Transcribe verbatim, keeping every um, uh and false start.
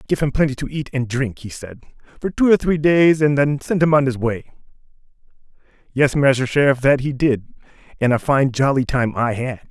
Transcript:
"Give him plenty to eat and drink," he said, "for two or three days, and then send him on his way." "Yes, Master Sheriff, that he did, and a fine jolly time I had."